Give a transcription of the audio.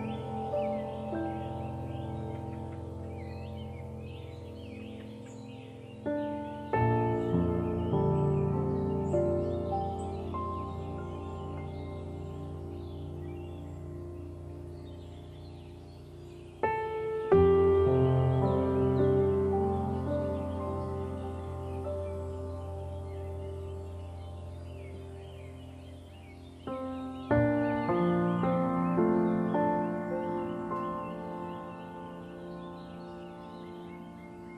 (no speech)